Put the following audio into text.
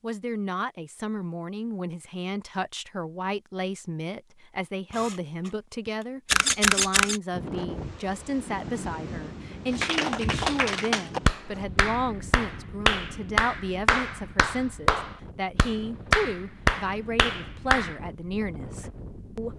Was there not a summer morning when his hand touched her white lace mitt as they held the hymn book together, and the lines of the Justin sat beside her, and she had been sure then, but had long since grown to doubt the evidence of her senses, that he, too, vibrated with pleasure at the nearness.